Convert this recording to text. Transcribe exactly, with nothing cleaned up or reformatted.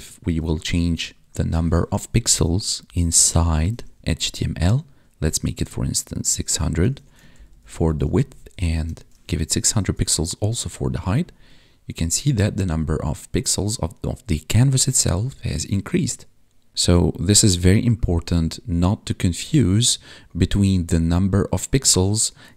we will change the number of pixels inside H T M L. Let's make it, for instance, six hundred for the width and give it six hundred pixels also for the height. You can see that the number of pixels of, of the canvas itself has increased. So this is very important not to confuse between the number of pixels